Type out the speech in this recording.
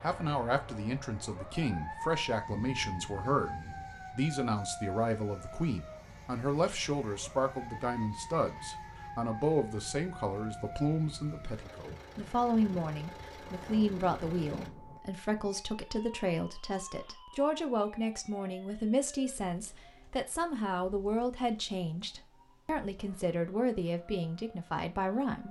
Half an hour after the entrance of the king, fresh acclamations were heard. These announced the arrival of the queen. On her left shoulder sparkled the diamond studs, on a bow of the same color as the plumes in the petticoat. The following morning, McLean brought the wheel, and Freckles took it to the trail to test it. George awoke next morning with a misty sense that somehow the world had changed, apparently considered worthy of being dignified by rhyme.